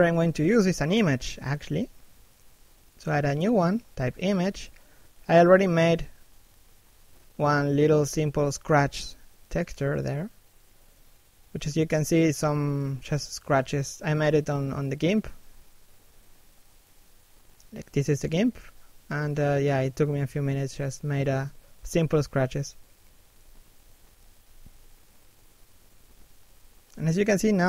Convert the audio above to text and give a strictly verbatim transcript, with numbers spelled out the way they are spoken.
I'm going to use is an image actually. So add a new one, type image. I already made one little simple scratch texture there, which as you can see some just scratches. I made it on, on the GIMP. Like this is the GIMP, and uh, yeah, it took me a few minutes, just made a uh, simple scratches. And as you can see now,